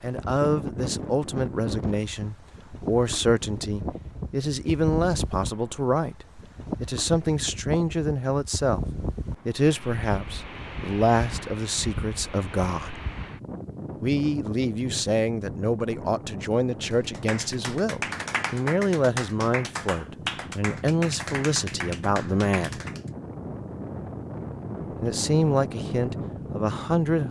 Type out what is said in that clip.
And of this ultimate resignation or certainty, it is even less possible to write. It is something stranger than hell itself. It is perhaps the last of the secrets of God. We leave you saying that nobody ought to join the church against his will. We merely let his mind float in an endless felicity about the man. And it seemed like a hint of 100